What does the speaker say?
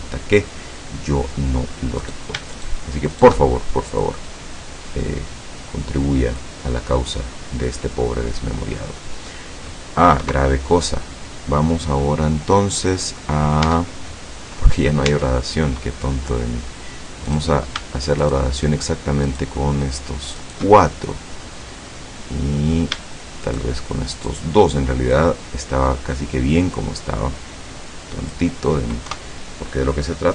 hasta que yo no lo reporte. Así que por favor, contribuyan a la causa de este pobre desmemoriado. Grave cosa. Vamos ahora entonces porque ya no hay horadación, qué tonto de mí. Vamos a hacer la horadación exactamente con estos 4 y tal vez con estos 2. En realidad estaba casi que bien como estaba, tontito de mí, porque de lo que se trata